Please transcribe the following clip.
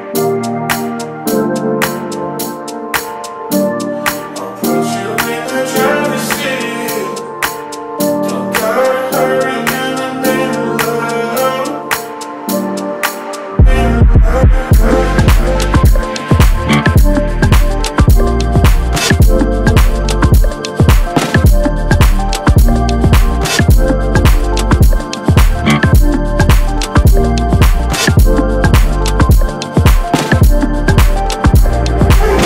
(no speech)